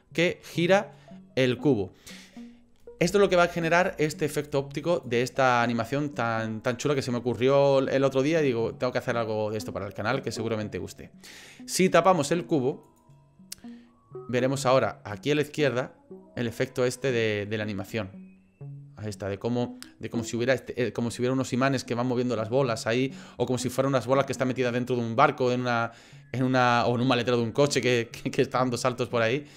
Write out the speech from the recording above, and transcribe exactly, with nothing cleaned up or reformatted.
que gira el cubo. Esto es lo que va a generar este efecto óptico de esta animación tan, tan chula que se me ocurrió el otro día. Y digo, tengo que hacer algo de esto para el canal que seguramente guste. Si tapamos el cubo, veremos ahora aquí a la izquierda el efecto este de, de la animación. Ahí está, de cómo, de como si hubiera este, como si hubiera unos imanes que van moviendo las bolas ahí, o como si fueran unas bolas que están metidas dentro de un barco, en una, en una, o en un maletero de un coche que, que, que está dando saltos por ahí.